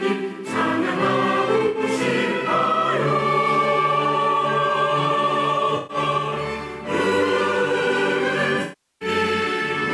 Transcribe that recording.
(no speech)